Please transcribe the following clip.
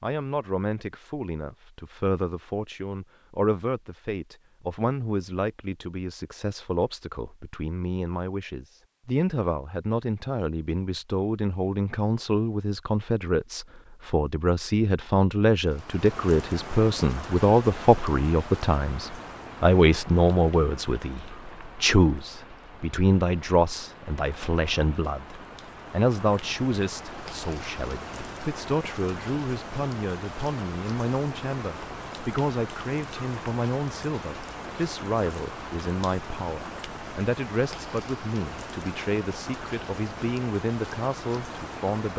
I am not romantic fool enough to further the fortune or avert the fate of one who is likely to be a successful obstacle between me and my wishes." The interval had not entirely been bestowed in holding council with his confederates, for De Bracy had found leisure to decorate his person with all the foppery of the times. "I waste no more words with thee. Choose between thy dross and thy flesh and blood, and as thou choosest, so shall it be." Fitz-Dotterel drew his poniard upon me in mine own chamber, because I craved him for mine own silver. This rival is in my power, and that it rests but with me to betray the secret of his being within the castle to Front de